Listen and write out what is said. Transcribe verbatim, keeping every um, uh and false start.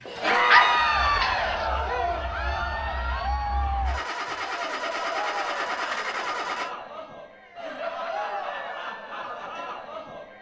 (no speech)